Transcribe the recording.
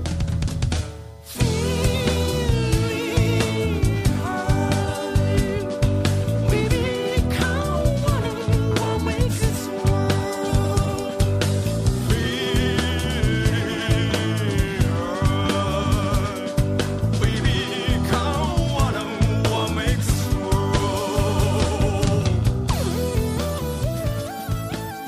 (no speech)